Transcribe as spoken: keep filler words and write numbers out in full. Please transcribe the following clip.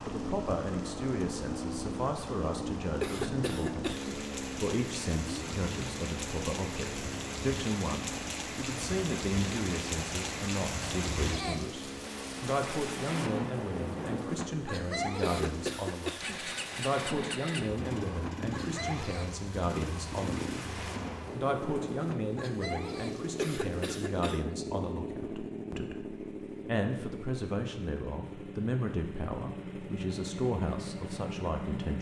The proper and exterior senses suffice for us to judge of sensible things, for each sense judges of its proper object. Objection one. It would seem that the interior senses are not suitably distinguished, and I put young men and women and Christian parents and guardians on the and I put young men and women and Christian parents and guardians on the lookout. And I put young men and women and Christian parents and guardians on the lookout. And for the preservation thereof, the memorative power, which is a storehouse of such like intention.